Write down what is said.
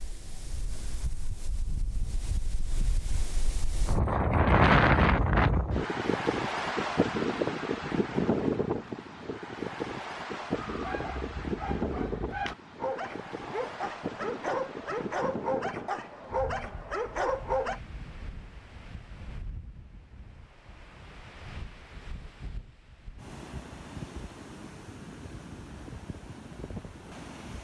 (no speech)